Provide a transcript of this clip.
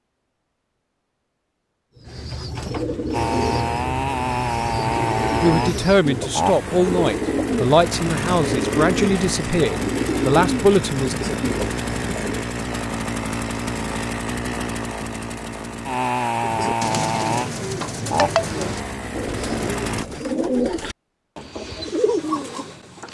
We were determined to stop all night. The lights in the houses gradually disappeared. The last bulletin was...